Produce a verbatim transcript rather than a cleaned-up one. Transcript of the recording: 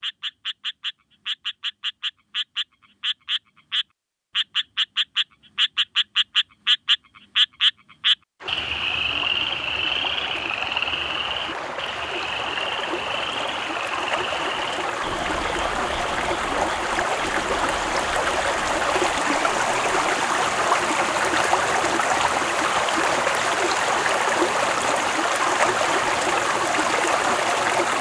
(no speech)